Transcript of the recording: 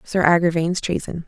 Sir Agravain's treason.